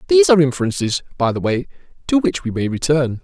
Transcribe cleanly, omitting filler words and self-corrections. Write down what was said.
These are inferences, by the way, to which we may return.